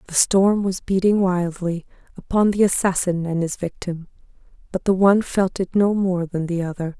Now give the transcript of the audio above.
The storm was beating wildly upon the assassin and his victim, but the one felt it no more than the other.